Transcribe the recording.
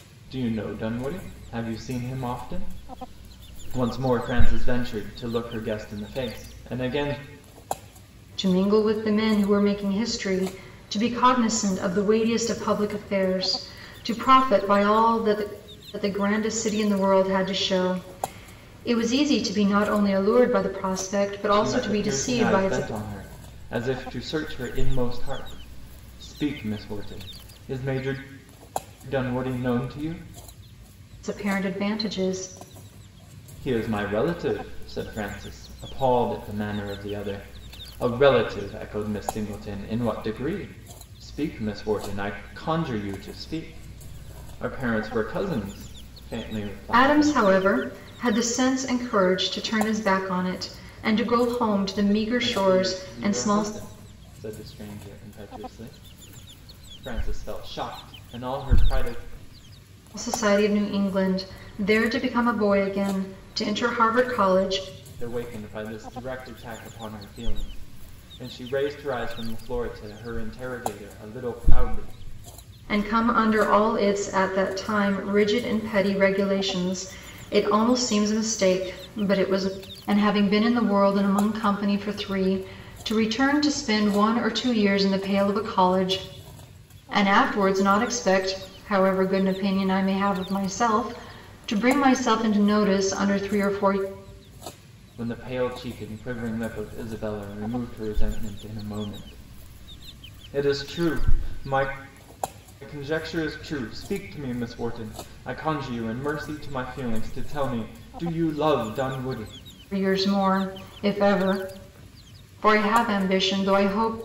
Do you know Dunwoody? Have you seen him often? Once more Frances ventured to look her guest in the face, and again to mingle with the men who were making history, to be cognizant of the weightiest of public affairs, to profit by all that the grandest city in the world had to show. It was easy to be not only allured by the prospect, but also to be deceived by its on her, as if to search her inmost heart. Speak, Miss Wharton. Is Major Dunwoody known to you? Its apparent advantages. He is my relative, said Frances, appalled at the manner of the other. A relative, echoed Miss Singleton. In what degree? Speak, Miss Wharton. I conjure you to speak. Our parents were cousins, faintly replied. Adams, however, had the sense and courage to turn his back on it, and to go home to the meager shores and small... said the stranger impetuously. Frances felt shocked, and all her pride of society of New England, there to become a boy again, to enter Harvard College, awakened by this direct attack upon her feelings, and she raised her eyes from the floor to her interrogator a little proudly, and come under all its, at that time, rigid and petty regulations. It almost seems a mistake, but it was, and having been in the world and among company for 3, to return to spend 1 or 2 years in the pale of a college, and afterwards not expect, however good an opinion I may have of myself, to bring myself into notice under 3 or 4 years. When the pale cheek and quivering lip of Isabella removed her resentment in a moment. It is true. My conjecture is true. Speak to me, Miss Wharton. I conjure you, in mercy to my feelings, to tell me, do you love Dunwoody? 3 years more, if ever. For I have ambition, though I hope